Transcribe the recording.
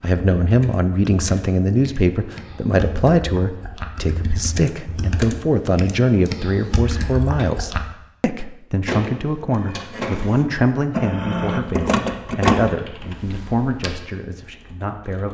I have known him, on reading something in the newspaper that might apply to her, take up his stick and go forth on a journey of 3 or 4 miles. Dick then shrunk into a corner, with one trembling hand before her face, and the other making the former gesture as if she could not bear a